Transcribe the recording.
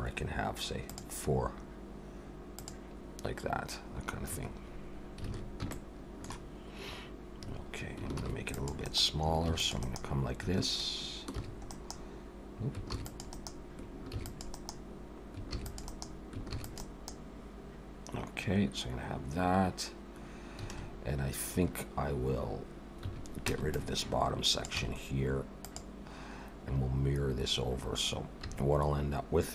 I can have, say, 4 like that kind of thing. Okay, I'm going to make it a little bit smaller, so I'm going to come like this. Okay, so I'm going to have that. And I think I will get rid of this bottom section here. And we'll mirror this over. So what I'll end up with